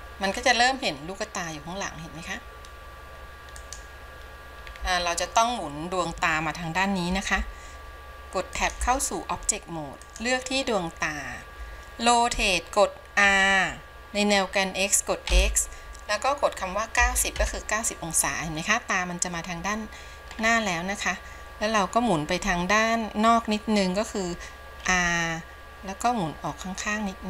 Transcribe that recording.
มันก็จะเริ่มเห็นลูกตาอยู่ข้างหลังเห็นไหมคะเราจะต้องหมุนดวงตามาทางด้านนี้นะคะกดแท็บเข้าสู่ Object Mode เลือกที่ดวงตา Rotate กด R ในแนวแกน X กด X แล้วก็กดคำว่า90ก็คือ90องศาเห็นไหมคะตามันจะมาทางด้านหน้าแล้วนะคะแล้วเราก็หมุนไปทางด้านนอกนิดนึงก็คือ R แล้วก็หมุนออกข้างๆนิด